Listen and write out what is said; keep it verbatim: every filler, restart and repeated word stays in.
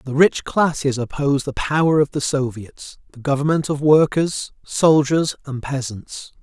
The rich classes opposed the power of the Soviets, the government of workers, soldiers and peasants.